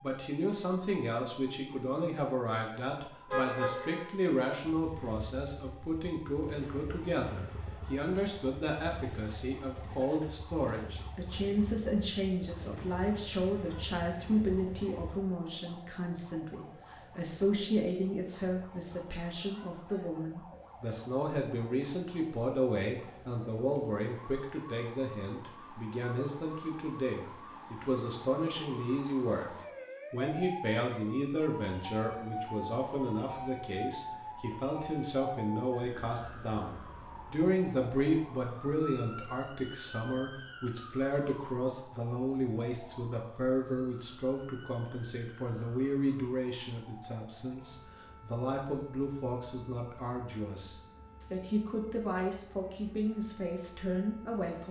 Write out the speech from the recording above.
But he knew something else which he could only have arrived at by the strictly rational process of putting 2 and 2 together. He understood the efficacy of cold storage. The chances and changes of life show the child's mobility of emotion constantly, associating itself with the passion of the woman. The snow had been recently pawed away, and the wolverine, quick to take the hint, began instantly to dig. It was astonishingly easy work. When he failed in either venture, which was often enough the case, he felt himself in no way cast down. During the brief but brilliant Arctic summer, which flared across the lonely wastes with a fervor which strove to compensate for the weary duration of its absence, the life of Blue Fox was not arduous. That he could devise for keeping his face turned away from